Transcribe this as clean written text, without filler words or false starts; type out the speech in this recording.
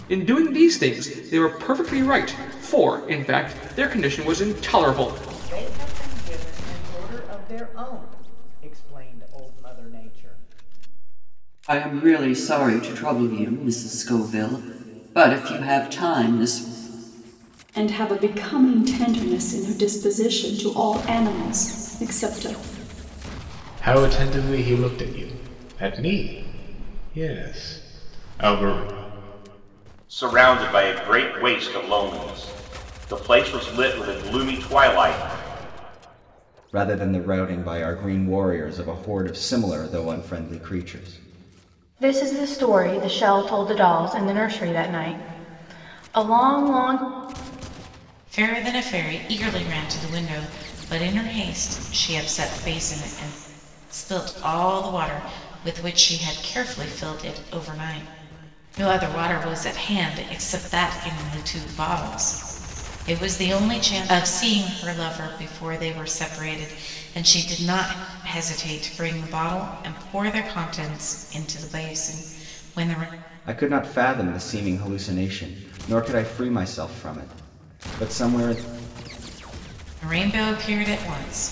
In doing these things, they were perfectly right, for, in fact, their condition was intolerable. They have been given an order of their own, explained Old Mother Nature. I am really sorry to trouble you, Mrs. Scoville, but if you have time this... And have a becoming tenderness in her disposition to all animals, except us. How attentively he looked at you. At me? Yes. Alberta. Surrounded by a great waste of loneliness. The place was lit with a gloomy twilight. Rather than the routing by our green warriors of a horde of similar though unfriendly creatures. This is the story the shell told the dolls in the nursery that night. A long... Fairer than a Fairy eagerly ran to the window, but in her haste she upset the basin and spilt all the water with which she had carefully filled it overnight. No other water was at hand except that in the 2 bottles. It was the only chance of seeing her lover before they were separated, and she did not hesitate to bring the bottle and pour their contents into the basin when the... I could not fathom the seeming hallucination, nor could I free myself from it. But somewhere... The rainbow appeared at once.